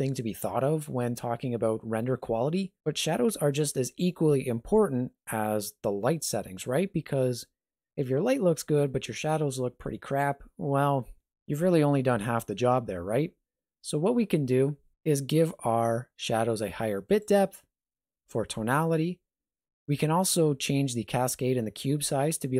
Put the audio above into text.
thing to be thought of when talking about render quality, but shadows are just as equally important as the light settings, right? Because if your light looks good, but your shadows look pretty crap, well, you've really only done half the job there, right? So what we can do is give our shadows a higher bit depth for tonality. We can also change the cascade and the cube size to be